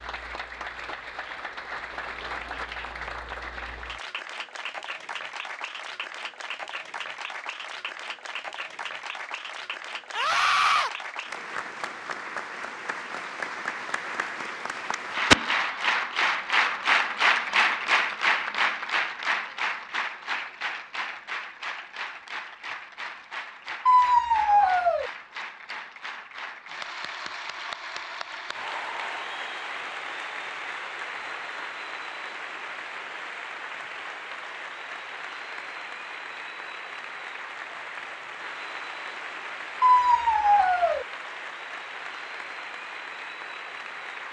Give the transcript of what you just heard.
(no speech)